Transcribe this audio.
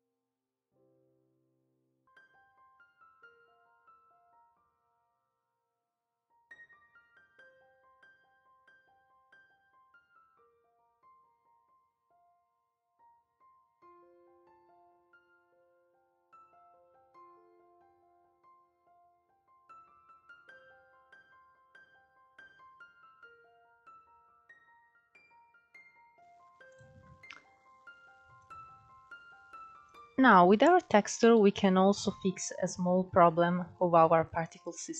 Now, with our texture, we can also fix a small problem of our particle system.